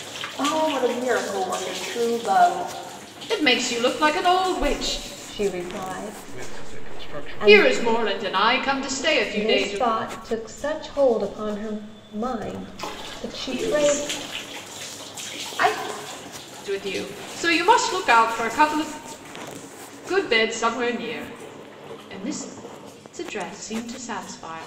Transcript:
Oh, what a miracle working true love. It makes you look like an old witch, she replied. Here is Morland and I come to stay a few days. This thought took such hold upon her mind that she prayed. With you, so you must look out for a couple of good beds somewhere near. And this address seemed to satisfy